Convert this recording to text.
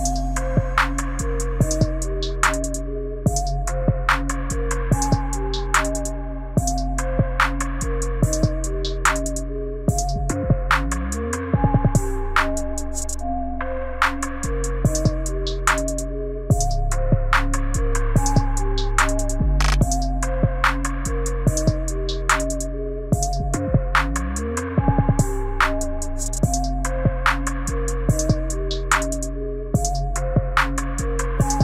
(no speech)